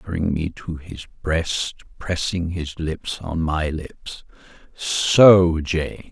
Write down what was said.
whispering me to his breast, pressing his lips on my lips. "So, Jane,